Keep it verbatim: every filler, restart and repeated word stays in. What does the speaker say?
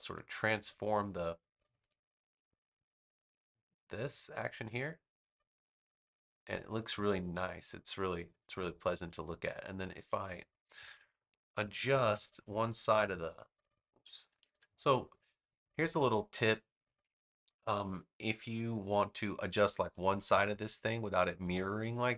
sort of transform the this action here, and it looks really nice. It's really it's really pleasant to look at. And then if I adjust one side of the oops. So here's a little tip. Um, if you want to adjust like one side of this thing without it mirroring like